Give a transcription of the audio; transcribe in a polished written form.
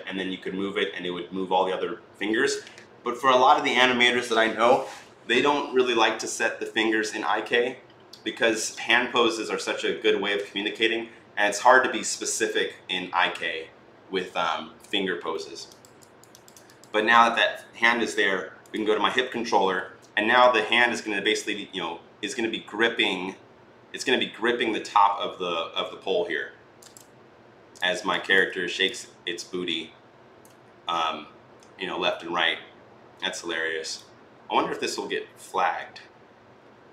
and then you could move it and it would move all the other fingers. But for a lot of the animators that I know, they don't really like to set the fingers in IK because hand poses are such a good way of communicating, and it's hard to be specific in IK with finger poses. But now that that hand is there, we can go to my hip controller, and now the hand is going to basically, is going to be gripping. It's going to be gripping the top of the pole here, as my character shakes its booty, left and right. That's hilarious. I wonder if this will get flagged.